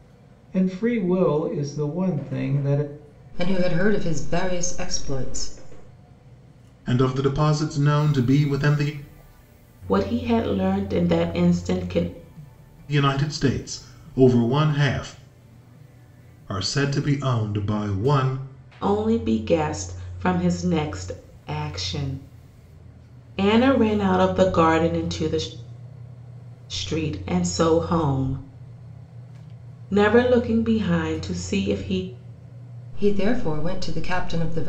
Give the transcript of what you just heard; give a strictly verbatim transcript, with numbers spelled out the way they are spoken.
And free will is the one thing that it... And who had heard of his various exploits. And of the deposits known to be within the... What he had learned in that instant can... The United States, over one half, are said to be owned by one... Only be guessed from his next action. Anna ran out of the garden into the sh street and so home, never looking behind to see if he... He therefore went to the captain of the